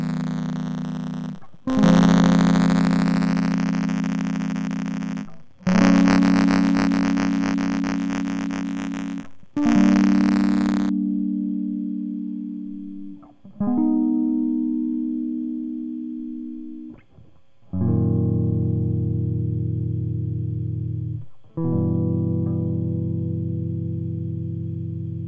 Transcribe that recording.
(no speech)